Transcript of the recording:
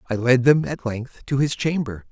I led them at length to his chamber,